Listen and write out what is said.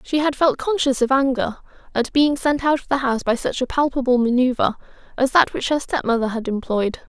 She had felt conscious of anger at being sent out of the house by such a palpable manoeuvre as that which her stepmother had employed.